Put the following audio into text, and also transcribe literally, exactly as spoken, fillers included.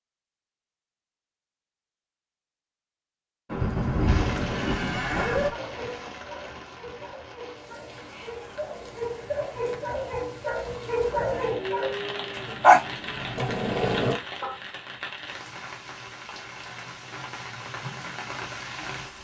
(no speech)